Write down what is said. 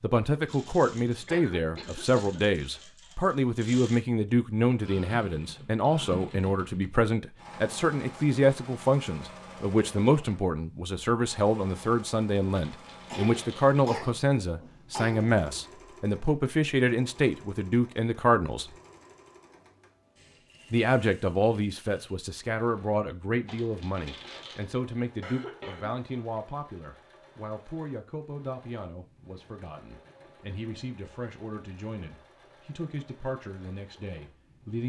The pontifical court made a stay there of several days, partly with the view of making the Duke known to the inhabitants, and also in order to be present at certain ecclesiastical functions, of which the most important was a service held on the third Sunday in Lent, in which the Cardinal of Cosenza sang a Mass, and the Pope officiated in state with the Duke and the Cardinals. The object of all these fetes was to scatter abroad a great deal of money, and so to make the Duke of Valentinois popular, while poor Jacopo d'Appiano was forgotten, and he received a fresh order to join it. He took his departure the next day, leading